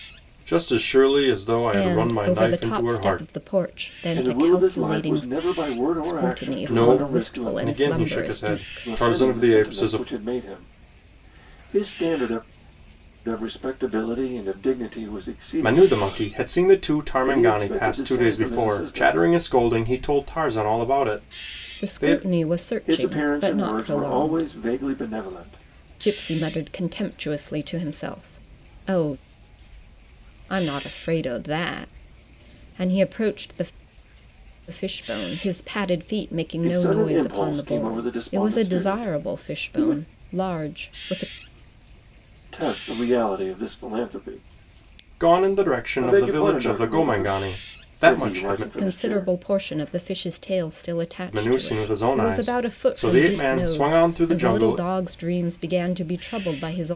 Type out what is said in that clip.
just as surely as though I had run my knife into her heart. Of the porch, then to calculating scrutiny of no, wistful and again he shook his head. Tarzan of the Apes is a... His standard of respectability and of dignity was exceeding. Manu the monkey had seen the two Tarmangani pass 2 days before. Chattering and scolding, he told Tarzan all about it. The scrutiny was searching, his appearance but not prolonged. Were always vaguely benevolent. Gypsy muttered contemptuously to himself, "Oh, I'm not afraid of that." And he approached the fishbone, his padded feet making no noise upon the boards. It was a desirable fishbone, large, with a... Test the reality of this philanthropy. Gone in the direction of the village of the Gomangani. That much had a considerable portion of the fish's tail still attached to it. With his own eyes. It was about a foot from the ape man swung on through the jungle. The little dog's dreams began to be troubled by his